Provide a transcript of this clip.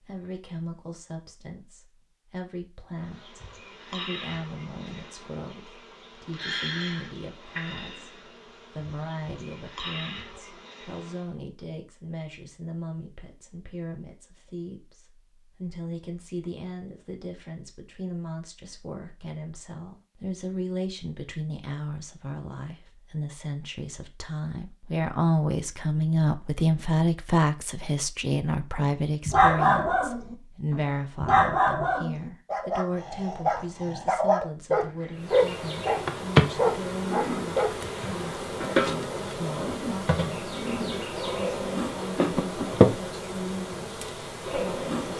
every chemical substance, every plant, every animal in its growth teaches the unity of paths, the variety of appearance. Falzoni digs and measures in the mummy pits and pyramids of Thebes until he can see the end of the difference between the monstrous work and himself. There's a relation between the hours of our life and the centuries of time. We are always coming up with the emphatic facts of history in our private experience and verifying them here. The Doric temple preserves the semblance of the wooden building in which the building